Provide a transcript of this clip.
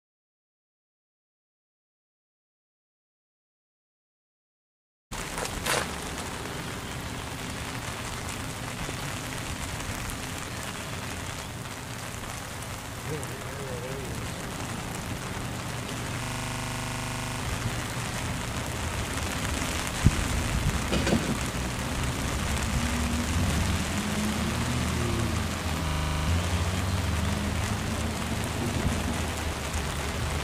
(no speech)